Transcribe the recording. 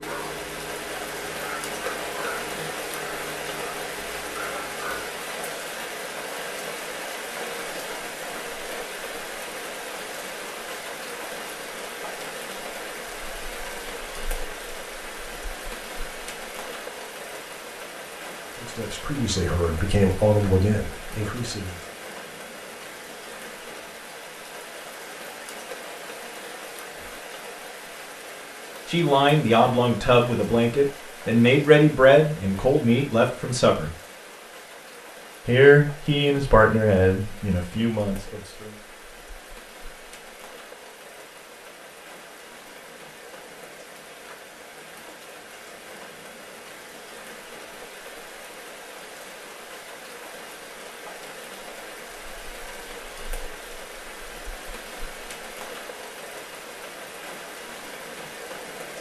That's previously heard became audible again, increasing. She lined the oblong tub with a blanket, then made ready bread and cold meat left from supper. Here, he and his partner had, a few months of strength.